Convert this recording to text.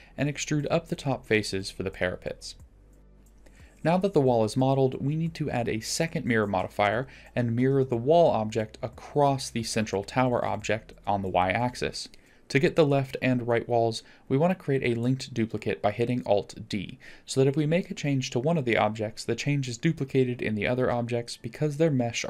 and extrude up the top faces for the parapets. Now that the wall is modeled, we need to add a second mirror modifier and mirror the wall object across the central tower object on the y-axis. To get the left and right walls, we want to create a linked duplicate by hitting Alt-D, so that if we make a change to one of the objects, the change is duplicated in the other objects because their mesh